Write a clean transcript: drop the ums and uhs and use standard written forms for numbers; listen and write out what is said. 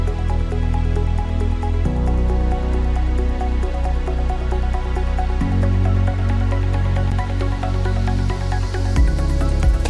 (no speech)